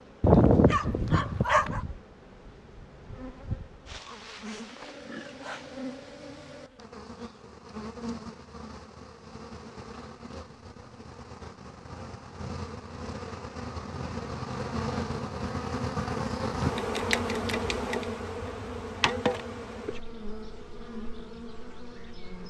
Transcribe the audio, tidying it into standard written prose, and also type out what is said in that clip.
(no speech)